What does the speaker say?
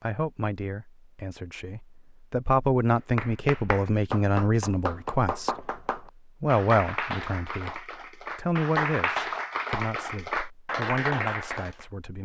"I hope, my dear," answered she, "that papa would not think me capable of making an unreasonable request." "Well, well," returned he, "tell me what it is." She could not sleep, for wondering how the scythes were to be made.